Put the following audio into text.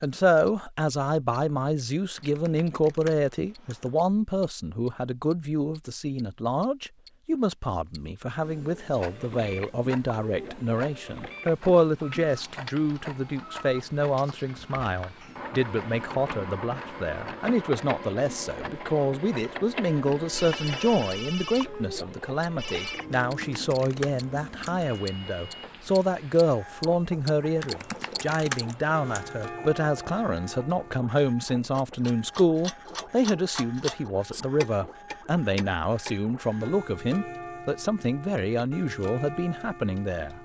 And so, as I by my Zeus given incorporeity was the one person who had a good view of the scene at large, you must pardon me for having withheld the veil of indirect narration." Her poor little jest drew to the Duke's face no answering smile, did but make hotter the blush there, and it was not the less so because with it was mingled a certain joy in the greatness of the calamity. Now she saw again that higher window, saw that girl flaunting her earrings, gibing down at her, but as Clarence had not come home since afternoon school, they had assumed that he was at the river, and they now assumed from the look of him that something very unusual had been happening there.